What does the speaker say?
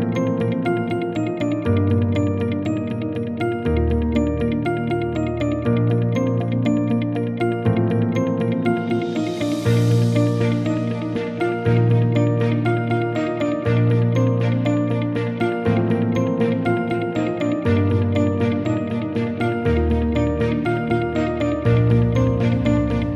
(no speech)